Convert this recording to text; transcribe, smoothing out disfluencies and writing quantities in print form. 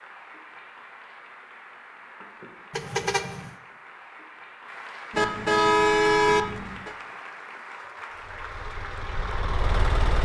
(no speech)